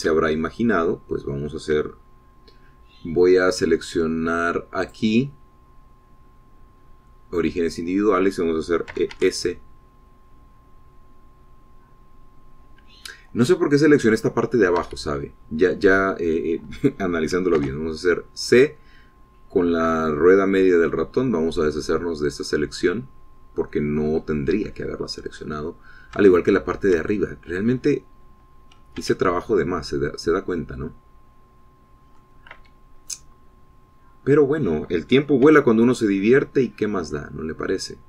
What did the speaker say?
se habrá imaginado, pues vamos a hacer, voy a seleccionar aquí orígenes individuales y vamos a hacer ES. No sé por qué seleccioné esta parte de abajo, ¿sabe? Ya analizándolo bien, vamos a hacer C con la rueda media del ratón, vamos a deshacernos de esta selección porque no tendría que haberla seleccionado, al igual que la parte de arriba. Realmente hice trabajo de más, se da cuenta, ¿no? Pero bueno, el tiempo vuela cuando uno se divierte y qué más da, ¿no le parece?